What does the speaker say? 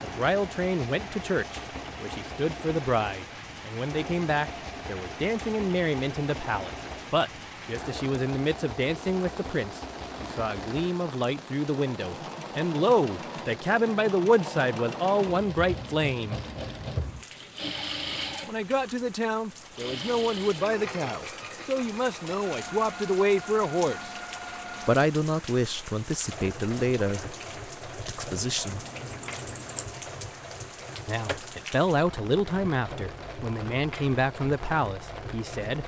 the bridal train went to church, where she stood for the bride, and when they came back, there was dancing and merriment in the palace. But just as she was in the midst of dancing with the prince, she saw a gleam of light through the window, and lo! the cabin by the woodside was all one bright flame. When I got to the town, there was no one who would buy the cow, so you must know I swapped it away for a horse. But I do not wish to anticipate the later exposition. Now, it fell out a little time after, when the man came back from the palace, he said,